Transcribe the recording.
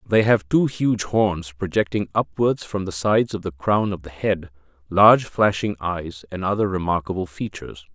They have 2 huge horns projecting upwards from the sides of the crown of the head, large flashing eyes, and other remarkable features.